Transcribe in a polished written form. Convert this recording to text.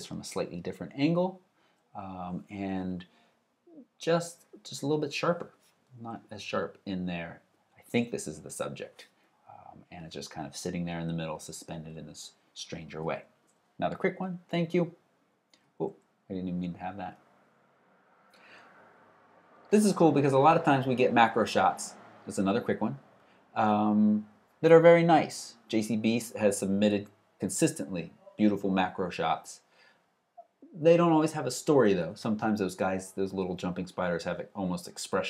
from a slightly different angle, and just a little bit sharper, not as sharp in there. I think this is the subject, and it's just kind of sitting there in the middle, suspended in this stranger way. Another quick one, thank you. Oh, I didn't even mean to have that. This is cool because a lot of times we get macro shots. That's another quick one, that are very nice. JCB has submitted consistently beautiful macro shots. They don't always have a story though. Sometimes those guys, those little jumping spiders, have almost expression.